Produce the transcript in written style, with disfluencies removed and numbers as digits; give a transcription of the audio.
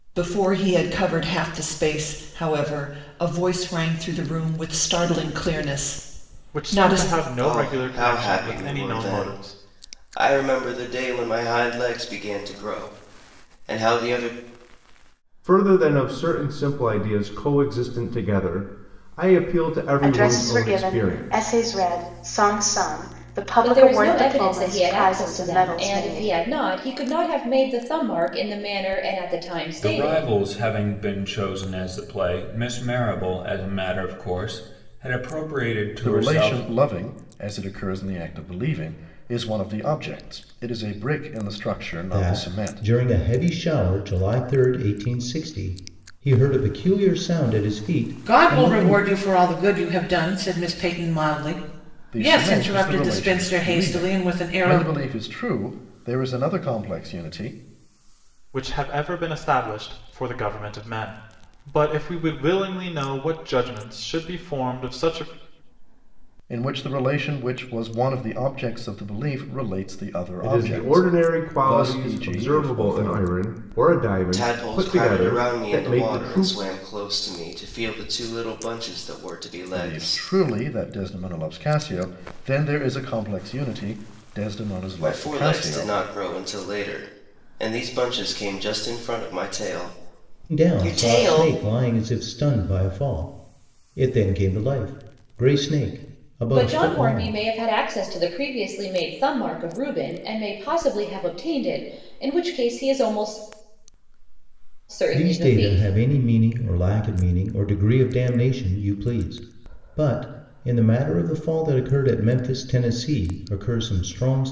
Before he had covered half the space, however, a voice rang through the room with startling clearness. Which seemed to have no regular connection with any known motives. I remember the day when my hind legs began to grow, and how the other... Further than of certain simple ideas coexistent together, I appeal to everyone's own experience. Essays read, songs sung, the public awarded diplomas, that he had access to them, and if he had not, he could not have made the thumb mark in the manner and at the time stated. The rivals having been chosen as the play, Miss Marrable, as a matter of course, had appropriated to herself... The relation loving, as it occurs in the act of believing, is one of the objects. It is a brick in the structure, not the cement. During a heavy shower, July 3rd, 1860, he heard a peculiar sound at his feet. God will reward you for all the good you have done, said Miss Peyton mildly. Yes, interrupted the spinster hastily and with an air of... When the belief is true, there is another complex unity, which have ever been established for the government of men. But if we would willingly know what judgments should be formed of such a... in which the relation which was one of the objects of the belief relates the other objects. It is the ordinary qualities observable in iron or a diamond put together around me that make the truth. Swam close to me to feel the two little bunches that were to be legs. It is truly that Desdemona loves Cassio, then there is a complex unity. Desdemona's love for Cassio. My forelegs did not grow until later, and these bunches came just in front of my tail. Down, your tail? Saw a snake lying as if stunned by a fall. It then came to life. Gray snake. But John Hornby may have had access to the previously made thumb mark of Reuben, and may possibly have obtained it, in which case he is almost certainly the thief. These data have any meaning or lack of meaning or degree of damnation you please. But, in the matter of the fall that occurred at Memphis, Tennessee, occurs some strong